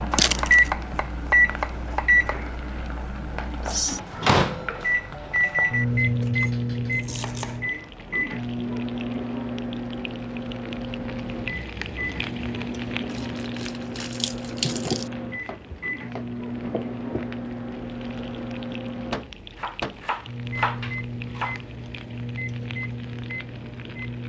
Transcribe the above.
(no speech)